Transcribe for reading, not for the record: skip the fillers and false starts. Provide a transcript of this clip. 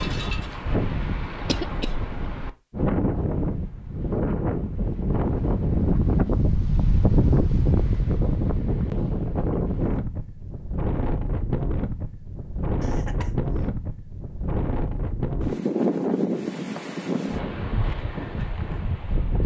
(no speech)